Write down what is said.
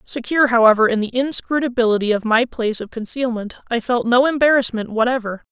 Secure, however, in the inscrutability of my place of concealment, I felt no embarrassment whatever.